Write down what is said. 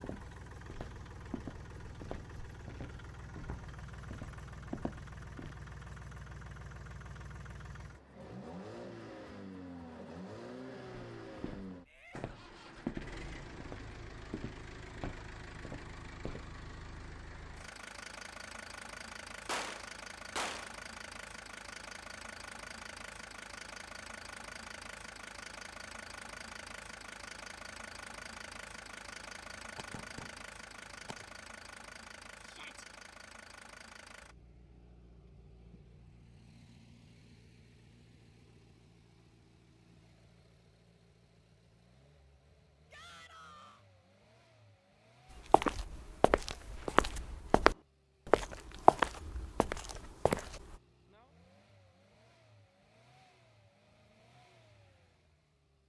(no speech)